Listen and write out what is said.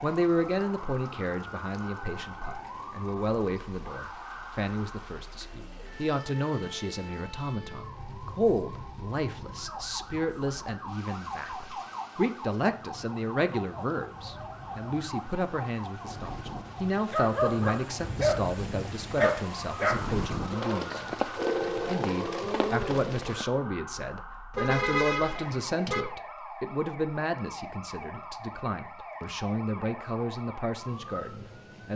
When they were again in the pony carriage behind the impatient Puck, and were well away from the door, Fanny was the first to speak. "He ought to know that she is a mere automaton, cold, lifeless, spiritless, and even vapid. Greek delectus and the irregular verbs!" And Lucy put up her hands with astonishment. He now felt that he might accept the stall without discredit to himself as a clergyman in doing so. Indeed, after what Mr. Sowerby had said, and after Lord Lufton's assent to it, it would have been madness, he considered, to decline it. They were showing their bright colours in the parsonage garden, and